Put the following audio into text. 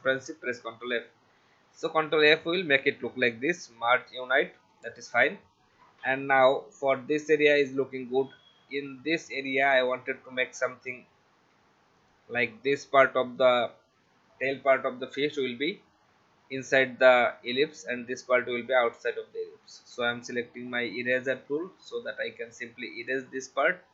transparency, press Ctrl F. So Ctrl F will make it look like this, merge unite, that is fine. And now for this area is looking good. In this area I wanted to make something like this part of the tail part of the fish will be inside the ellipse and this part will be outside of the ellipse. So I am selecting my eraser tool so that I can simply erase this part